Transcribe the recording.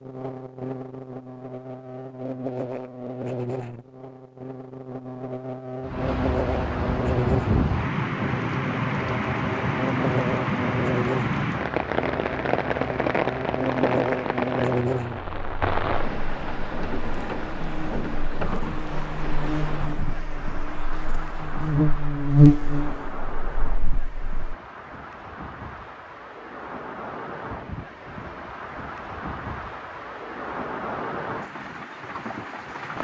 (no speech)